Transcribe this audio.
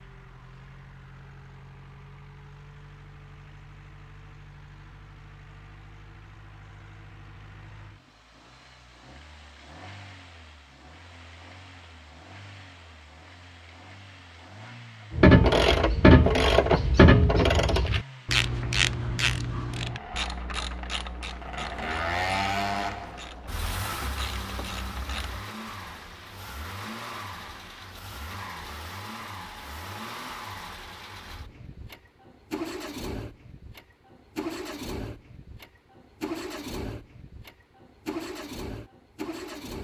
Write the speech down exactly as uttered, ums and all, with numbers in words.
(no speech)